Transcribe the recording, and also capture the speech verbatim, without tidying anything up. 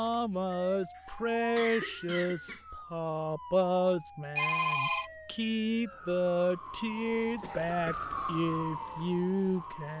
Mama's precious, Papa's man. Keep the tears back if you can.